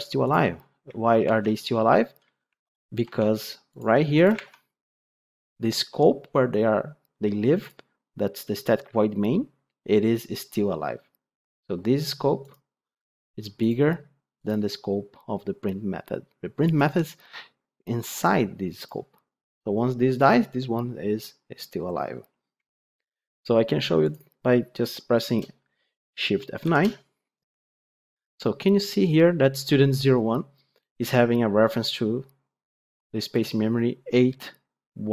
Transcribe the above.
still alive. Why are they still alive? Because right here, the scope where they live, that's the static void main, it is still alive. So this scope is bigger than the scope of the print method. The print method is inside this scope. So once this dies, this one is still alive. So I can show you by just pressing Shift F9. So can you see here that student 01 is having a reference to the space memory 8